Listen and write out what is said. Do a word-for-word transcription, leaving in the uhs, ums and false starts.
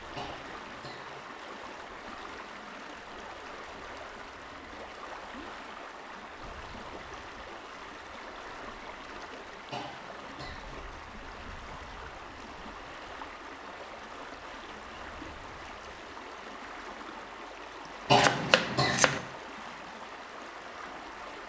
(no speech)